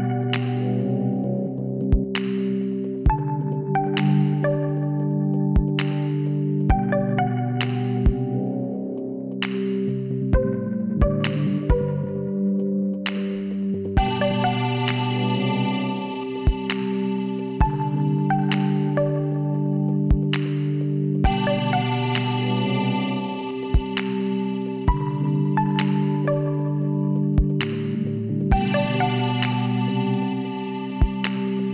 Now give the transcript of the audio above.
(no speech)